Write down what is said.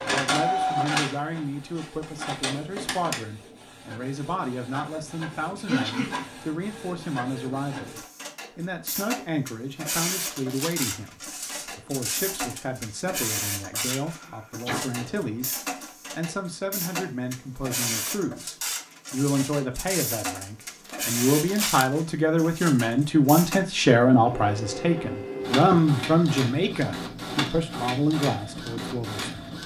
have letters from him desiring me to equip a supplementary squadron and raise a body of not less than 1,000 men to reinforce him on his arrival. In that snug anchorage he found his fleet awaiting him. The 4 ships which had been separated in that gale off the Walter Antilles, and some 700 men composing their crews. You will enjoy the pay of that rank, and you will be entitled, together with your men, to 1/10 share in all prizes taken. Rum from Jamaica. He pushed bottle and glass towards Wolverstone.